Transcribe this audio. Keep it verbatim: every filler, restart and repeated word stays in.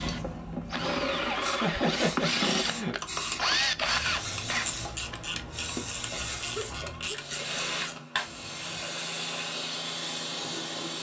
(no speech)